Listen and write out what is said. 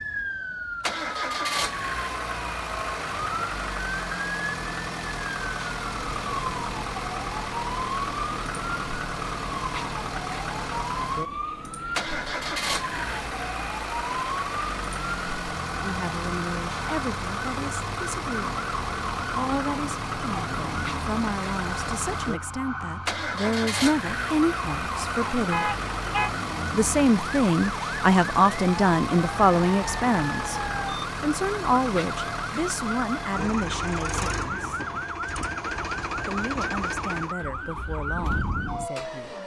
Everything that is disagreeable. All that is harmful from our lives to such an extent that there is never any cause for pity. The same thing I have often done in the following experiments, concerning all which this one admonition may suffice. "Then you will understand better before long," said he.